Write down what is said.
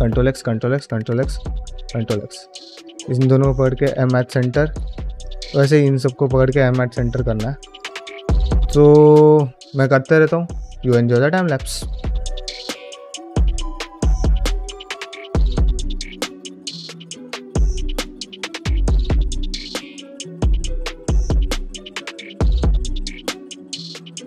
Control x control x control x control x, इन दोनों को पकड़ के एम एट सेंटर, वैसे ही इन सबको पकड़ के एम एट सेंटर करना है। तो मैं करते रहता हूँ, you enjoy the time lapse.